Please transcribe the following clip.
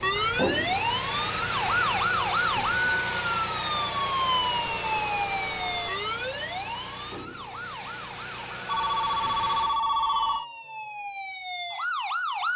(no speech)